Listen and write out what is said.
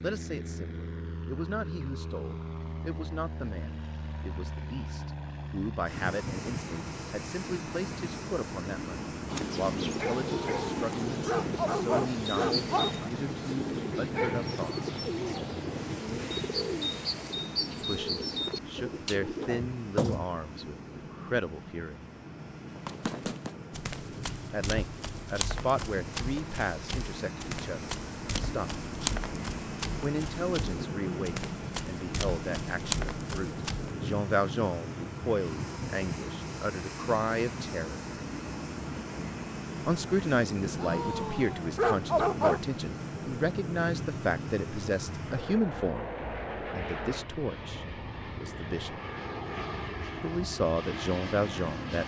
Let us say it simply. It was not he who stole. It was not the man. It was the beast, who, by habit and instinct, had simply placed his foot upon that money, while the intelligence was struggling with so many novel and hitherto unheard-of thoughts. Bushes shook their thin little arms with incredible fury. At length, at a spot where 3 paths intersected each other, it stopped. When intelligence reawakened and beheld that action of the brute, Jean Valjean, recoiling with anguish, uttered a cry of terror. On scrutinizing this light, which appeared to his conscience with more attention, he recognized the fact that it possessed a human form, and that this torch was the Bishop. He fully saw that Jean Valjean, that